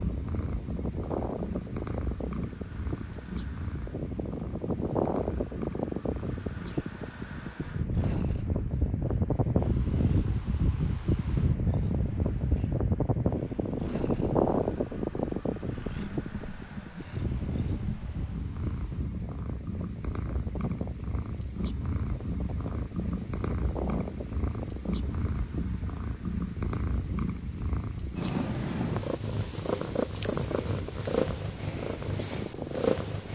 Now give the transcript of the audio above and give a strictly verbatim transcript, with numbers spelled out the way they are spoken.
(no speech)